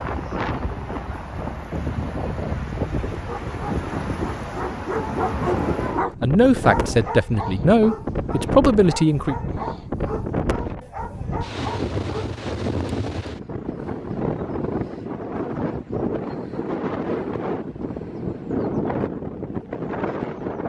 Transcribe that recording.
And no fact said definitely no, its probability increased.